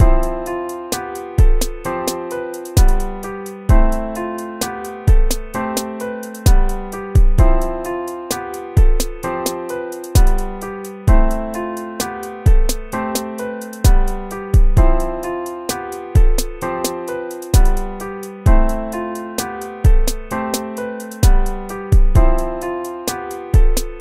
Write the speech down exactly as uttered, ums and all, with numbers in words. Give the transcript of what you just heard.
(no speech)